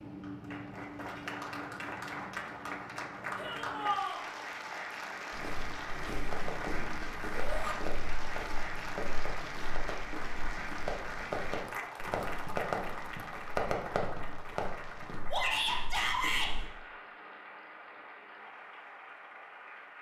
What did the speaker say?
(no speech)